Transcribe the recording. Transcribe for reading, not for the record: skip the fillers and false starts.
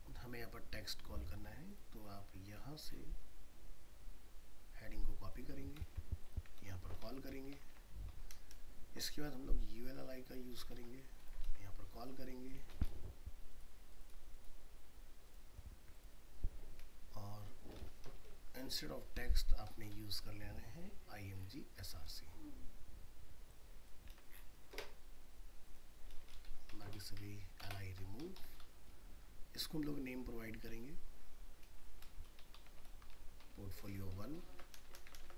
हमें यहाँ पर टेक्स्ट कॉल करना है, तो आप यहाँ से हेडिंग को कॉपी करेंगे, यहाँ पर कॉल करेंगे। इसके बाद हम लोग ULLI का यूज़ करेंगे, यहाँ पर कॉल करेंगे और इंस्टेड ऑफ टेक्स्ट आपने यूज़ कर लेना है IMG SRC। बाकी सभी LI रिमूव। इसको हम लोग नेम प्रोवाइड करेंगे पोर्टफोलियो 1।